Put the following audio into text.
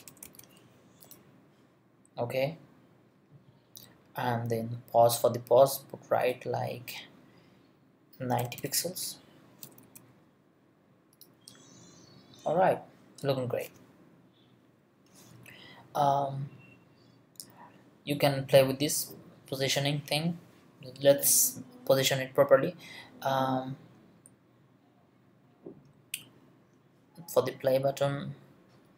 Okay, and then pause. For the pause, put right like 90 pixels. All right, looking great. You can play with this positioning thing. Let's position it properly. For the play button,